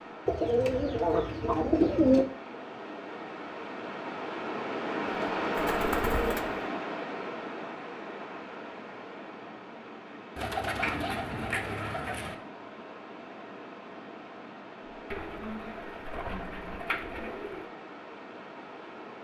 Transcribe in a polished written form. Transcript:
(no speech)